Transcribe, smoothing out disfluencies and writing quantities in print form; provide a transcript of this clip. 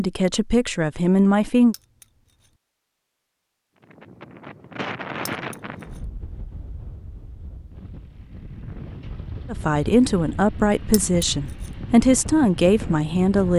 to catch a picture of him in my finger. Into an upright position, and his tongue gave my hand a lift.